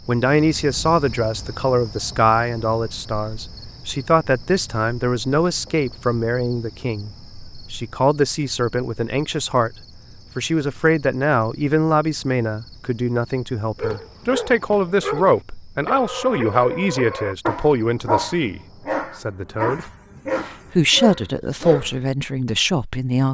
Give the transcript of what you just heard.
When Dionysia saw the dress the color of the sky and all its stars, she thought that this time there was no escape from marrying the king. She called the sea serpent with an anxious heart, for she was afraid that now even Labismena could do nothing to help her. "Just take hold of this rope, and I'll show you how easy it is to pull you into the sea," said the toad, who shuddered at the thought of entering the shop in the